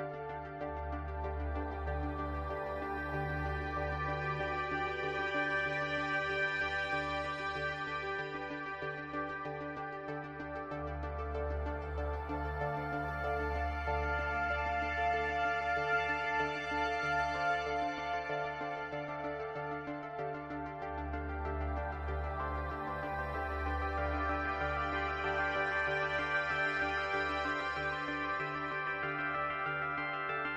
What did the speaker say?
(no speech)